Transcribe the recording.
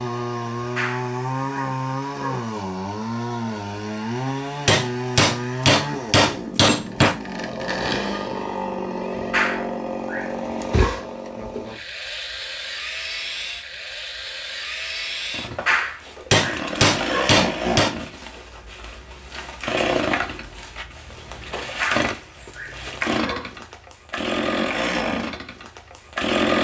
(no speech)